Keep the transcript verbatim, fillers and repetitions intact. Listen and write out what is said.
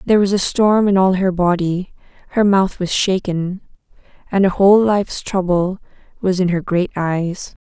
There was a storm in all her body, her mouth was shaken, and a whole life's trouble was in her great eyes.